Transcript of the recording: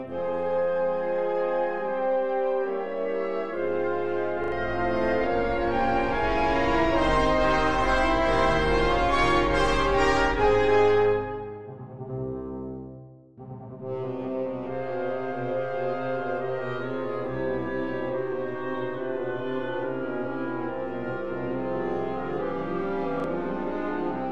(no speech)